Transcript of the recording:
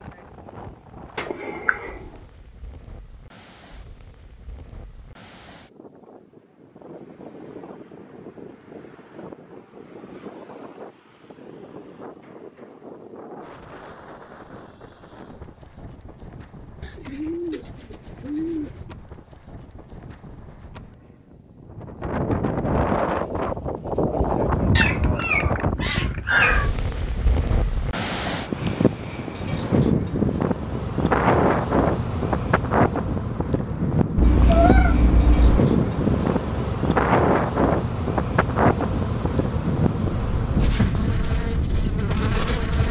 (no speech)